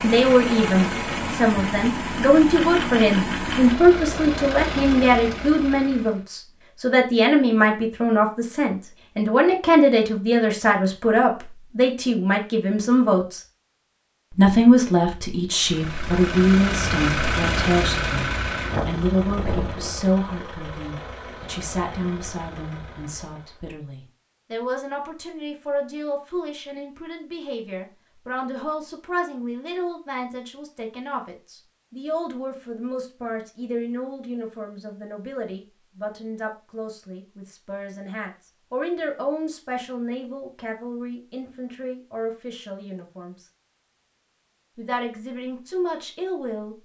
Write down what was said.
They were even, some of them, going to vote for him, and purposely to let him get a good many votes, so that the enemy might be thrown off the scent, and when a candidate of the other side was put up, they too might give him some votes. Nothing was left to each sheep but a weary stump or a tail chicken, and Little Bo Peep was so heartbroken that she sat down beside them and sobbed bitterly. There was an opportunity for a deal of foolish and imprudent behavior, but on the whole surprisingly little advantage was taken of it. The old were for the most part either in old uniforms of the nobility, buttoned up closely, with spurs and hats, or in their own special naval, cavalry, infantry, or official uniforms. Without exhibiting too much ill will,